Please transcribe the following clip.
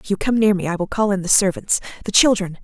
You come near me, I will call in the servants, the children,